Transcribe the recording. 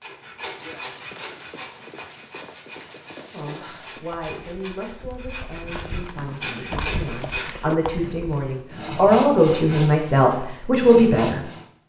Why then you must go over to Ellington on the Tuesday morning, or I'll go to him myself, which will be better.